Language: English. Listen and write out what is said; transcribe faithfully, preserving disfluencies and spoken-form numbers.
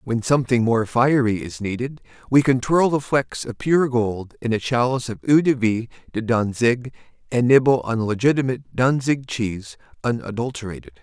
When something more fiery is needed, we can twirl the flecks of pure gold in a chalice of eau de vie de Danzig and nibble on legitimate Danzig cheese unadulterated.